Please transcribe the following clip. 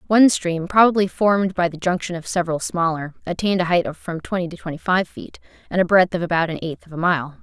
One stream, probably formed by the junction of several smaller, attained a height of from 20 to 25 feet and a breadth of about 1/8 of a mile.